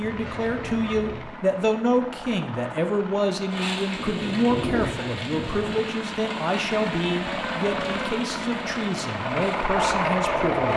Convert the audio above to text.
declare to you that though no king that ever was in England could be more careful of your privileges than I shall be, yet in cases of treason no person has privilege.